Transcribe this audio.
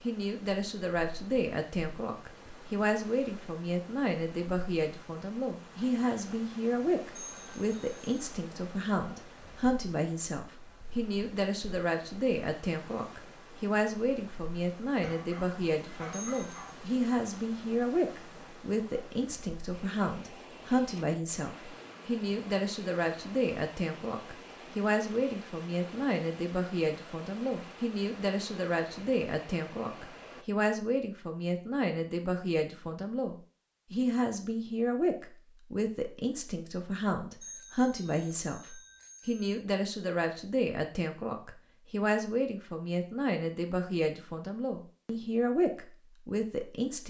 He knew that I should arrive today at 10 o'clock. He was waiting for me at 9 at the Barrière de Fontainebleau. He has been here a week, with the instinct of a hound, hunting by himself. He knew that I should arrive today at 10 o'clock. He was waiting for me at 9 at the Barrière de Fontainebleau. He has been here a week, with the instinct of a hound, hunting by himself. He knew that I should arrive today at 10 o'clock. He was waiting for me at 9 at the Barrière de Fontainebleau. He knew that I should arrive today at 10 o'clock. He was waiting for me at 9 at the Barrière de Fontainebleau. He has been here a week, with the instinct of a hound, hunting by himself. He knew that I should arrive today at 10 o'clock. He was waiting for me at 9 at the Barrière de Fontainebleau. Here a week, with the instinct